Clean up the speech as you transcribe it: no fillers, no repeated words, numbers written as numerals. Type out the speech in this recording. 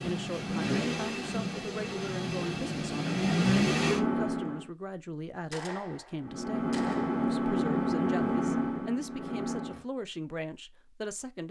In a short time, he found himself with a regular and growing business on it. New customers were gradually added and always came to stay. Preserves and jellies, and this became such a flourishing branch that a second